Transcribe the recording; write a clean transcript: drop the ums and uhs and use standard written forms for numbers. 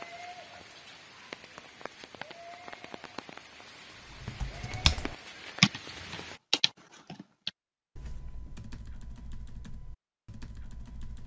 (no speech)